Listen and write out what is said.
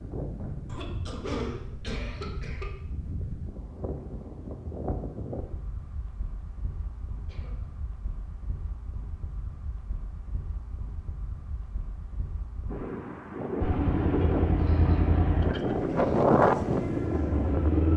(no speech)